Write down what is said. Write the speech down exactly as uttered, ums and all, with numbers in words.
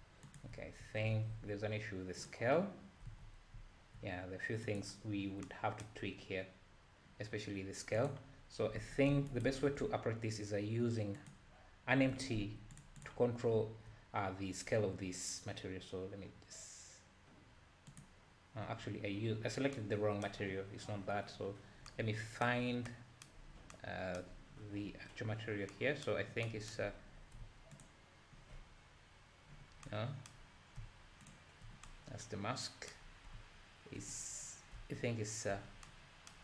Okay, I think there's an issue with the scale. Yeah, there are a few things we would have to tweak here, especially the scale. So I think the best way to operate this is uh, using an empty to control uh, the scale of this material. So let me just uh, actually I use I selected the wrong material. It's not that. So let me find uh, the actual material here. So I think it's uh, uh, that's the mask. Is I think it's uh,